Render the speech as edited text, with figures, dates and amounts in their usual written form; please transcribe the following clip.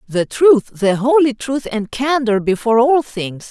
the truth, the holy truth and candor before all things.